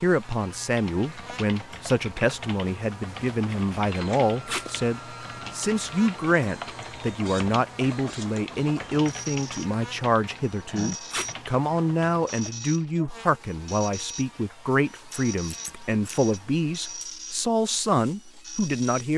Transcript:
Hereupon Samuel, when such a testimony had been given him by them all, said, Since you grant that you are not able to lay any ill thing to my charge hitherto, come on now, and do you hearken while I speak with great freedom, and full of bees. Saul's son, who did not hear